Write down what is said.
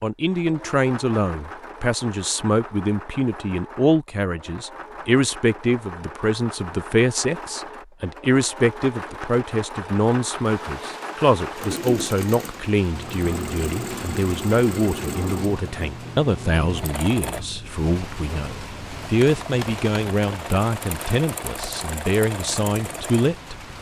On Indian trains alone, passengers smoke with impunity in all carriages, irrespective of the presence of the fair sex and irrespective of the protest of non-smokers. Closet was also not cleaned during the journey, and there was no water in the water tank. Another 1,000 years, for all we know. The earth may be going round dark and tenantless and bearing the sign "To Let."